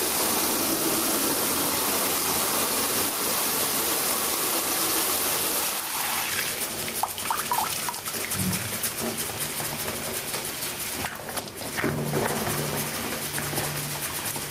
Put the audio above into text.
(no speech)